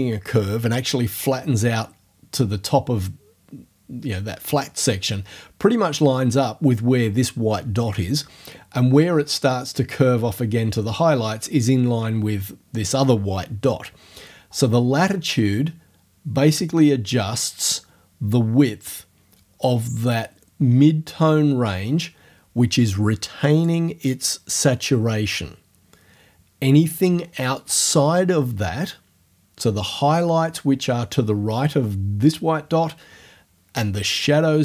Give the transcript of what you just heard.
a curve and actually flattens out to the top of, you know, that flat section, pretty much lines up with where this white dot is, and where it starts to curve off again to the highlights is in line with this other white dot. So the latitude basically adjusts the width of that mid-tone range, which is retaining its saturation. Anything outside of that, so the highlights which are to the right of this white dot and the shadows